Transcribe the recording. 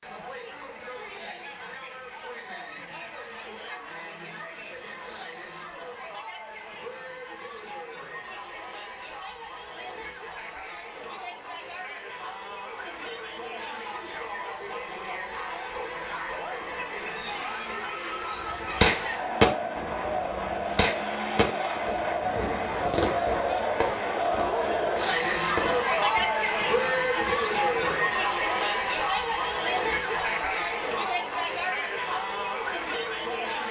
(no speech)